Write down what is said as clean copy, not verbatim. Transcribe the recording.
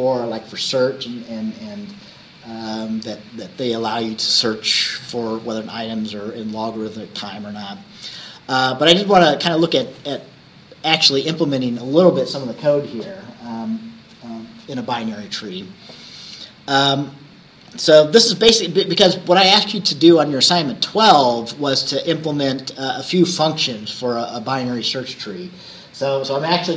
or like for search and that they allow you to search for whether items are in logarithmic time or not. But I did want to kind of look at actually implementing a little bit some of the code here in a binary tree. So this is basically because what I asked you to do on your assignment 12 was to implement a few functions for a binary search tree. So I'm actually